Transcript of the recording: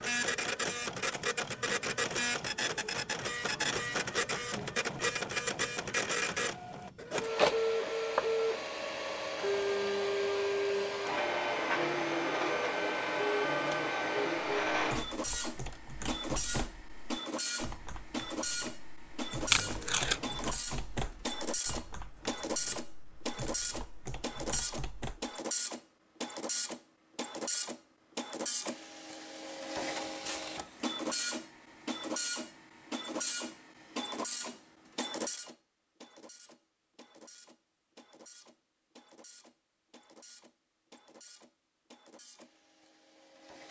(no speech)